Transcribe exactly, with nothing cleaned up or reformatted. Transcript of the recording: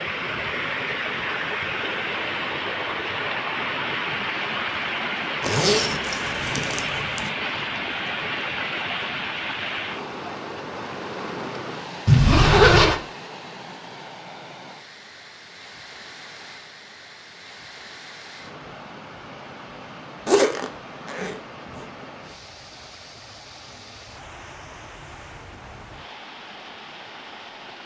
(no speech)